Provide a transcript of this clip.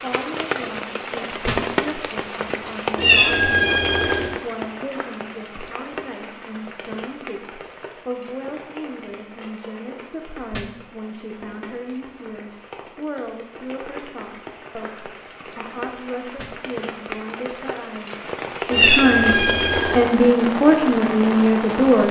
When she found her in tears, whirled through her thoughts, a hot rush of tears blinded her eyes. She turned, and being fortunately near the door,